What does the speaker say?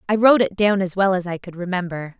I wrote it down as well as I could remember.